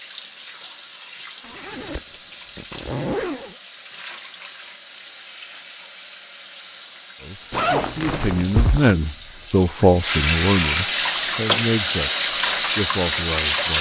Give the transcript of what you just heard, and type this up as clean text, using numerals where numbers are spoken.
What's the opinion of men, though false in the word, has made such just authorized by